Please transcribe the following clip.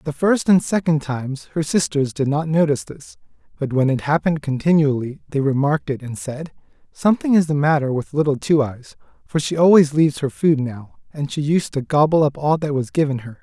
The first and second times, her sisters did not notice this, but when it happened continually, they remarked it and said, "Something is the matter with little Two Eyes, for she always leaves her food now, and she used to gobble up all that was given her."